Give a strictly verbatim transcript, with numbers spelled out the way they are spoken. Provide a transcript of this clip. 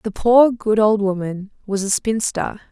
The poor, good old woman was a spinster,